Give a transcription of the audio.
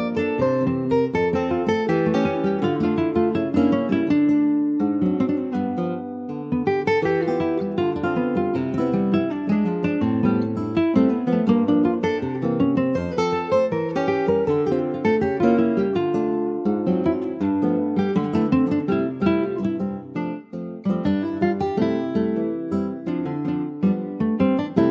(no speech)